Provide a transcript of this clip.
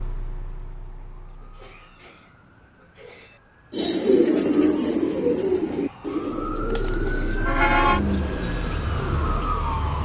(no speech)